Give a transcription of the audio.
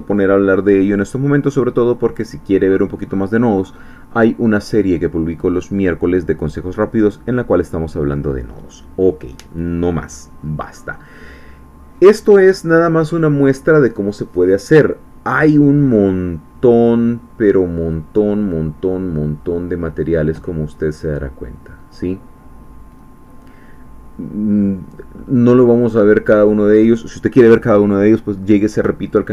poner a hablar de ello en estos momentos, sobre todo porque si quiere ver un poquito más de nodos, hay una serie que publico los miércoles de consejos rápidos en la cual estamos hablando de nodos. Ok, no más, basta. Esto es nada más una muestra de cómo se puede hacer. Hay un montón, pero montón de materiales, como usted se dará cuenta, ¿sí? No lo vamos a ver cada uno de ellos. Si usted quiere ver cada uno de ellos, pues lléguese, repito, al canal.